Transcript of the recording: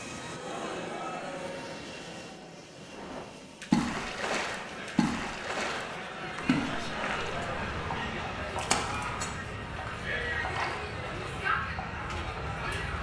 (no speech)